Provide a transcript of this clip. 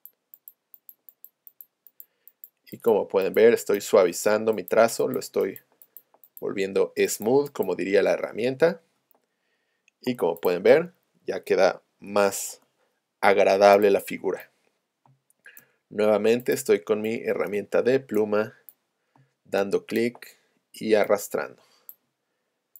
Y como pueden ver, estoy suavizando mi trazo, lo estoy volviendo smooth, como diría la herramienta. Y como pueden ver, ya queda más agradable la figura. Nuevamente estoy con mi herramienta de pluma, dando clic y arrastrando.